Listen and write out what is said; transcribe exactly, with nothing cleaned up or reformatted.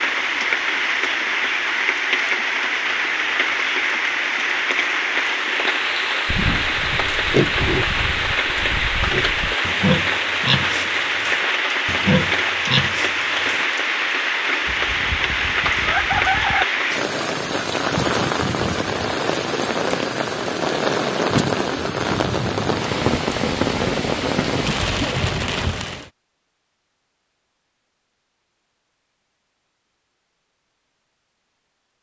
(no speech)